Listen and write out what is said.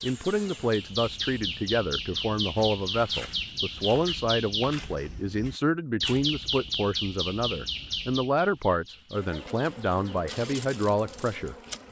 In putting the plates thus treated together to form the hull of a vessel, the swollen side of one plate is inserted between the split portions of another, and the latter parts are then clamped down by heavy hydraulic pressure.